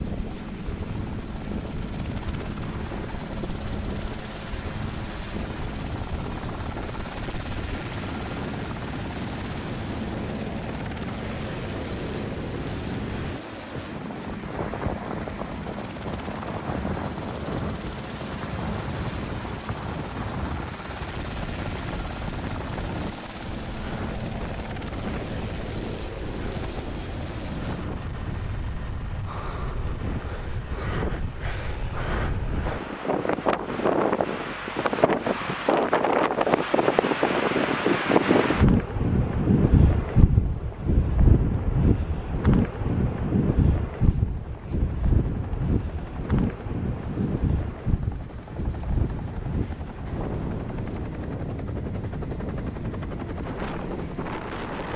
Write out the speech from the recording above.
(no speech)